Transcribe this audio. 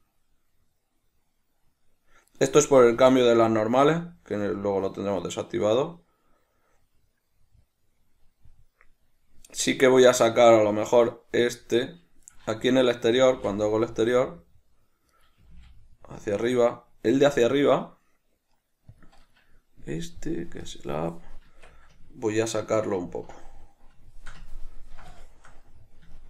Esto es por el cambio de las normales, que luego lo tendremos desactivado. Sí que voy a sacar a lo mejor aquí en el exterior, cuando hago el exterior, hacia arriba, el de hacia arriba, que es el app, voy a sacarlo un poco.